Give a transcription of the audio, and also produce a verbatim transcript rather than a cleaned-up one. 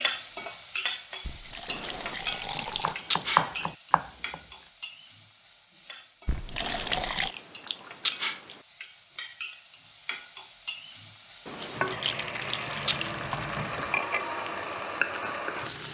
(no speech)